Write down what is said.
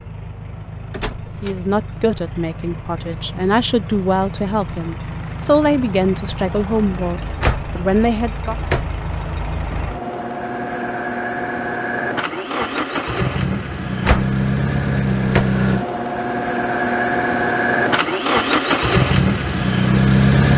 He is not good at making pottage, and I should do well to help him. So they began to straggle homeward, but when they had got...